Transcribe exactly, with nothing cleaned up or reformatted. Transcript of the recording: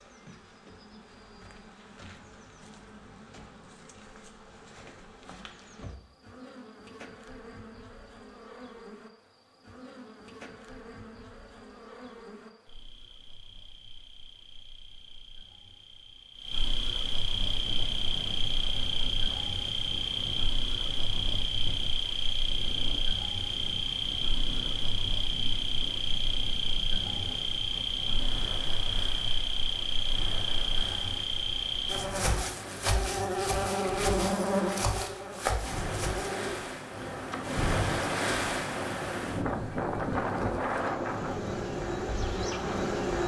(no speech)